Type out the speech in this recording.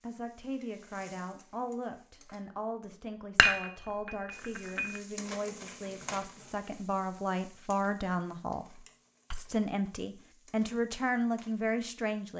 As Octavia cried out, all looked, and all distinctly saw a tall, dark figure moving noiselessly across the second bar of light far down the hall, vast and empty, and to return looking very strangely.